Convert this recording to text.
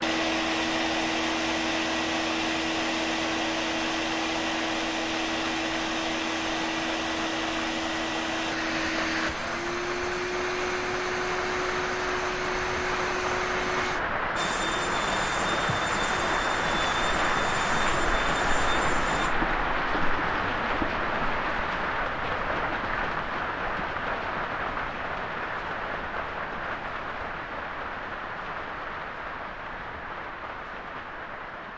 (no speech)